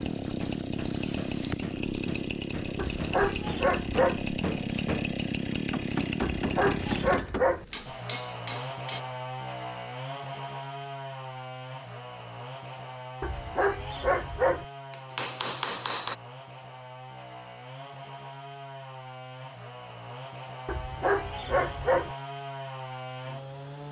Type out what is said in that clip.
(no speech)